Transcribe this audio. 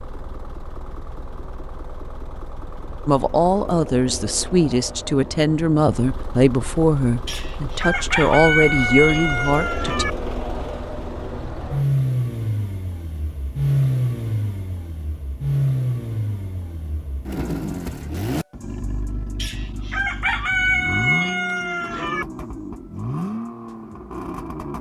Of all others, the sweetest to a tender mother lay before her and touched her already yearning heart to